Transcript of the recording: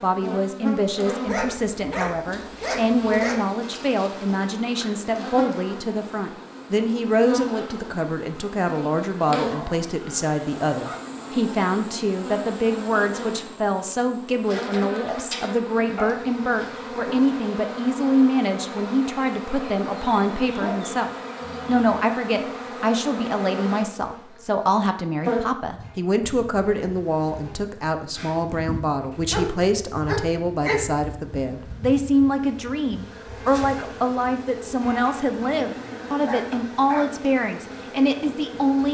Bobby was ambitious and persistent, however, and where knowledge failed, imagination stepped boldly to the front. Then he rose and went to the cupboard and took out a larger bottle and placed it beside the other. He found, too, that the big words which fell so glibly from the lips of the great Bert and Bert were anything but easily managed when he tried to put them upon paper himself. No, I forget. I shall be a lady myself, so I'll have to marry Papa. He went to a cupboard in the wall and took out a small brown bottle, which he placed on a table by the side of the bed. They seemed like a dream, or like a life that someone else had lived, thought of it in all its bearings, and it is the only